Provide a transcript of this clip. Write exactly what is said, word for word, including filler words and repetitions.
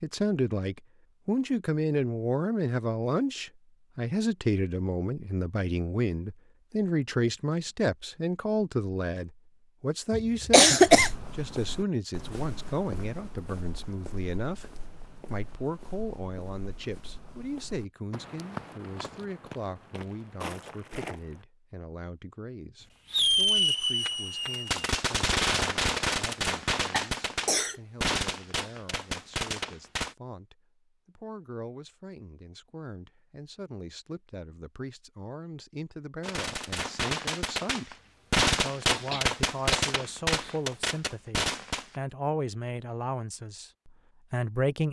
It sounded like, "Won't you come in and warm and have a lunch?" I hesitated a moment in the biting wind, then retraced my steps and called to the lad. "What's that you said?" "Just as soon as it's once going, it ought to burn smoothly enough. Might pour coal oil on the chips. What do you say, Coonskin?" It was three o'clock when we dogs were picketed and allowed to graze. So when the priest was handed the plate and held it over the barrel that served as the font, the poor girl was frightened and squirmed, and suddenly slipped out of the priest's arms into the barrel and sank out of sight. I suppose it was because she was so full of sympathy, and always made allowances. And breaking